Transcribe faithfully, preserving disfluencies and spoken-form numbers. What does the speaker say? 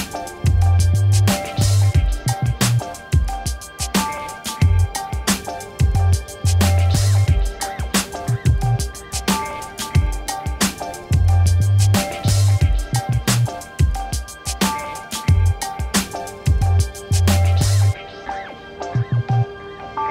(no speech)